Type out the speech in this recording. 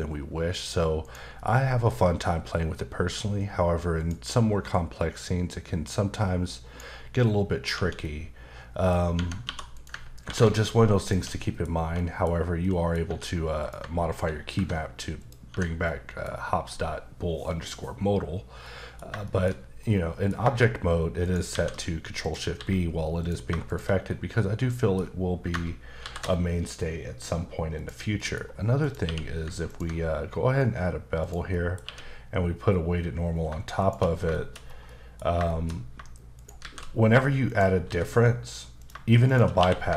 than we wish, so I have a fun time playing with it personally. However, in some more complex scenes, it can sometimes get a little bit tricky. So just one of those things to keep in mind. However, you are able to modify your key map to bring back hops.bool_modal, but you know, in object mode, it is set to Control-Shift-B while it is being perfected, because I do feel it will be a mainstay at some point in the future. Another thing is if we go ahead and add a bevel here and we put a weighted normal on top of it, whenever you add a difference, even in a bypass,